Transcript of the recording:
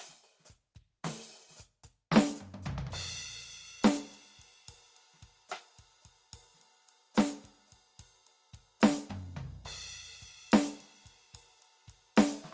(no speech)